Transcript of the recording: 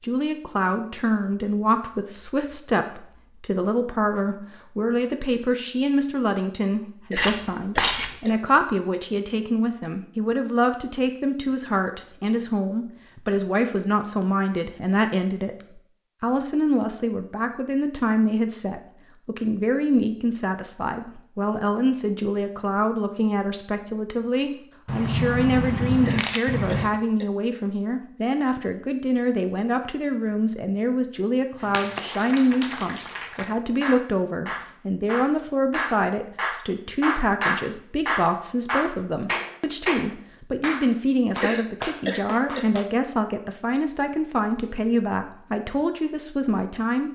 Julia Cloud turned and walked with swift step to the little parlor where lay the paper she and Mr. Luddington had just signed, and a copy of which he had taken with him. He would have loved to take them to his heart and his home, but his wife was not so minded, and that ended it. Allison and Leslie were back within the time they had set, looking very meek and satisfied. "Well, Ellen," said Julia Cloud, looking at her speculatively, "I'm sure I never dreamed you cared about having me away from here." Then, after a good dinner, they went up to their rooms, and there was Julia Cloud's shining new trunk. It had to be looked over, and there on the floor beside it stood 2 packages, big boxes, both of them. "Which 2? But you've been feeding us out of the cookie jar, and I guess I'll get the finest I can find to pay you back. I told you this was my time.